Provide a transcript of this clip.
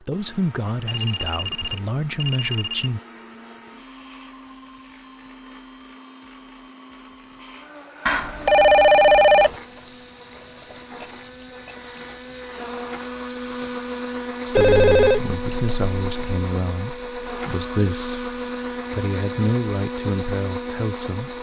those whom God has endowed with a larger measure of genius. When business hours came around, was this, that he had no right to imperil Tellson's